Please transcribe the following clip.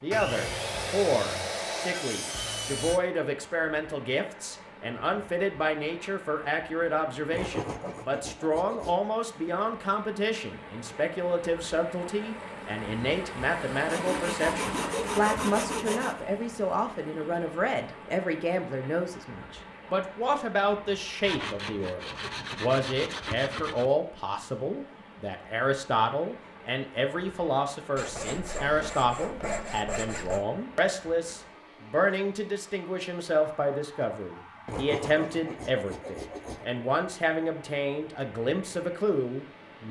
The other, poor, sickly, devoid of experimental gifts, and unfitted by nature for accurate observation, but strong almost beyond competition in speculative subtlety and innate mathematical perception. Black must turn up every so often in a run of red. Every gambler knows as much. But what about the shape of the order? Was it, after all, possible that Aristotle, and every philosopher since Aristotle, had been wrong? Restless, burning to distinguish himself by discovery, he attempted everything, and once having obtained a glimpse of a clue,